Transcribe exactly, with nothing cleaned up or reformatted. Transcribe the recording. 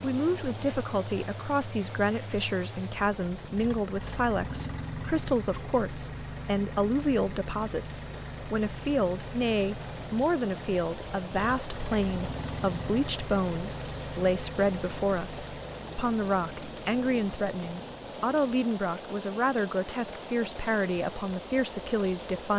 We moved with difficulty across these granite fissures and chasms mingled with silex, crystals of quartz, and alluvial deposits, when a field, nay, more than a field, a vast plain of bleached bones lay spread before us. Upon the rock, angry and threatening, Otto Liedenbrock was a rather grotesque fierce parody upon the fierce Achilles defiant